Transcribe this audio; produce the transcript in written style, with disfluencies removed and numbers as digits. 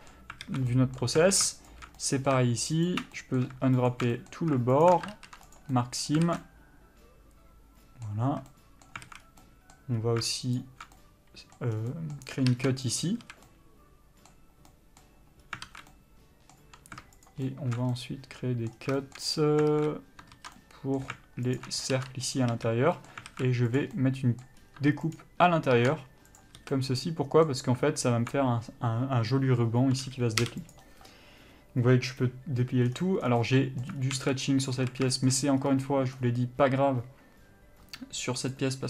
vue notre process. C'est pareil ici, je peux unwrapper tout le bord, marque sim. Voilà. On va aussi créer une cut ici. Et on va ensuite créer des cuts pour les cercles ici à l'intérieur. Et je vais mettre une découpe à l'intérieur, comme ceci. Pourquoi? Parce qu'en fait, ça va me faire un joli ruban ici qui va se déplier. Donc, vous voyez que je peux déplier le tout. Alors, j'ai du stretching sur cette pièce, mais c'est encore une fois, je vous l'ai dit, pas grave sur cette pièce, parce